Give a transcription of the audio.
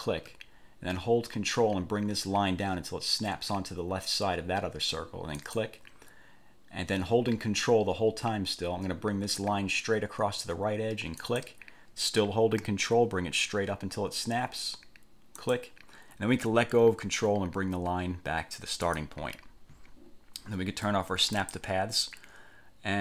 click, and then hold Control and bring this line down until it snaps onto the left side of that other circle, and then click, and then holding Control the whole time still, I'm going to bring this line straight across to the right edge and click, still holding Control, bring it straight up until it snaps, click, and then we can let go of Control and bring the line back to the starting point. And then we can turn off our snap to paths.